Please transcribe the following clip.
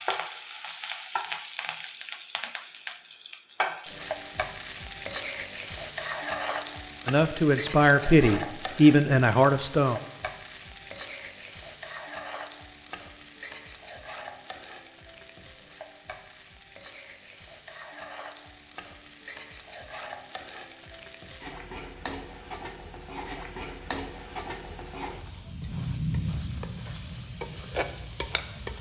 Enough to inspire pity, even in a heart of stone.